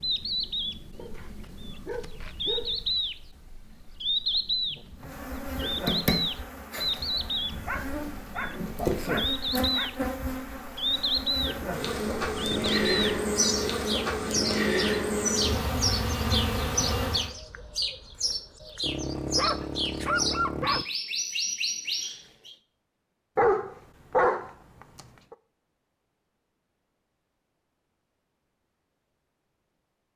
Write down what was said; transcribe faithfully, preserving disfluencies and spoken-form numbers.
(no speech)